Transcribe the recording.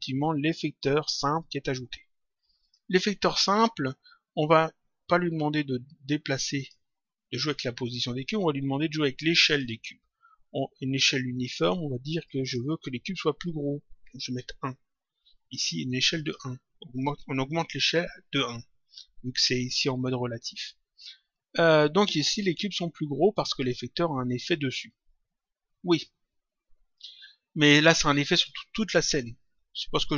effectivement l'effecteur simple qui est ajouté. L'effecteur simple, on va pas lui demander de déplacer, de jouer avec la position des cubes, on va lui demander de jouer avec l'échelle des cubes. Une échelle uniforme, on va dire que je veux que les cubes soient plus gros. Donc je vais mettre 1. Ici, une échelle de 1. On augmente l'échelle de 1, vu que c'est ici en mode relatif. Donc ici, les cubes sont plus gros parce que l'effecteur a un effet dessus. Oui. Mais là, c'est un effet sur toute la scène. C'est pas ce que